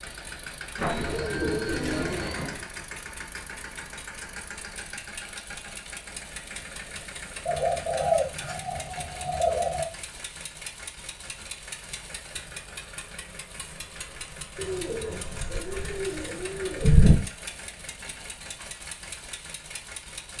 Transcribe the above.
(no speech)